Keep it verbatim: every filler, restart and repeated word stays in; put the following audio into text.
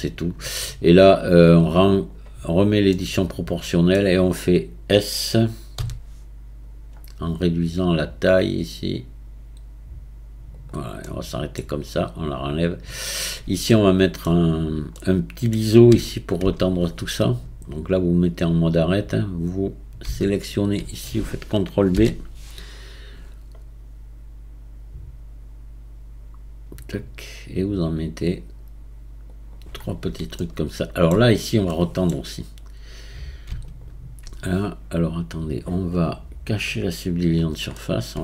c'est tout. Et là, euh, on, rend, on remet l'édition proportionnelle et on fait S en réduisant la taille ici. Voilà, on va s'arrêter comme ça, on la renlève. Ici, on va mettre un, un petit biseau ici pour retendre tout ça. Donc là, vous mettez en mode arrête, hein. Vous sélectionnez ici, vous faites contrôle B. Et vous en mettez trois petits trucs comme ça. Alors là, ici, on va retendre aussi. Là, alors attendez, on va cacher la subdivision de surface.